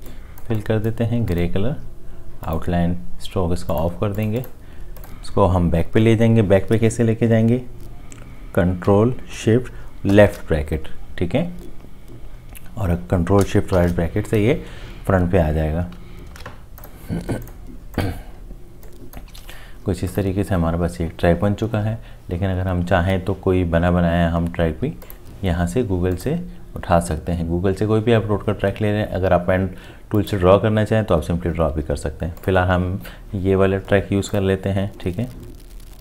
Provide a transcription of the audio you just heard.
Fill कर देते हैं ग्रे कलर, आउटलाइन स्ट्रोक इसका ऑफ कर देंगे। इसको हम बैक पे ले जाएंगे। बैक पे कैसे लेके जाएंगे, कंट्रोल शिफ्ट लेफ्ट ब्रैकेट, ठीक है, और कंट्रोल शिफ्ट राइट ब्रैकेट से ये फ्रंट पे आ जाएगा। कुछ इस तरीके से हमारे पास एक ट्रैक बन चुका है। लेकिन अगर हम चाहें तो कोई बना बनाया हम ट्रैक भी यहाँ से गूगल से उठा सकते हैं। गूगल से कोई भी आप रोड का ट्रैक ले रहे हैं, अगर आप पेन टूल से ड्रॉ करना चाहें तो आप सिंपली ड्रॉ भी कर सकते हैं। फिलहाल हम ये वाला ट्रैक यूज़ कर लेते हैं, ठीक है।